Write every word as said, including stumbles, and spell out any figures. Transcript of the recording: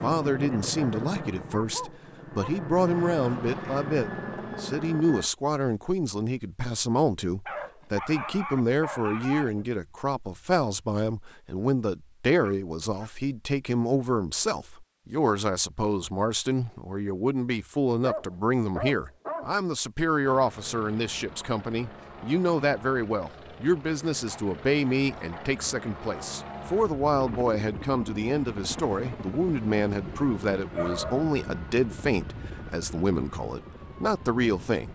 Father didn't seem to like it at first, but he brought him round bit by bit. Said he knew a squatter in Queensland he could pass 'em on to, that they'd keep 'em there for a year and get a crop of fowls by 'em, and when the dairy was off he'd take him over himself. Yours, I suppose, Marston, or you wouldn't be fool enough to bring them here. I'm the superior officer in this ship's company. You know that very well. Your business is to obey me and take second place." Before the wild boy had come to the end of his story, the wounded man had proved that it was only a dead faint, as the women call it, not the real thing.